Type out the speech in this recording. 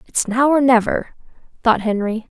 It's now or never, thought Henry.